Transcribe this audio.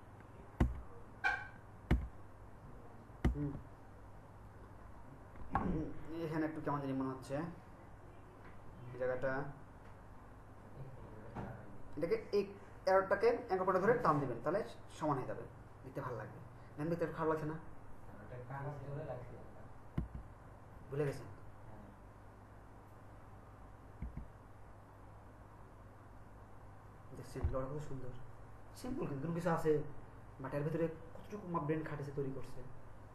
এখানে একটু কেমন জানি মনে হচ্ছে এই জায়গাটা, এটাকে এই এররটাকে অ্যাঙ্কর পয়েন্টার ধরে টান দিবেন, তাহলে সমান হয়ে যাবে, দেখতে ভালো লাগবে। দেন দেখতে খারাপ লাগছে না? ভুলে গেছেন? দেখছেন লড়া কত সুন্দর, সিম্পল কিন্তু কিছু আছে, বাট এর ভিতরে কতটুকু ব্রেন খাটেছে তৈরি করছে।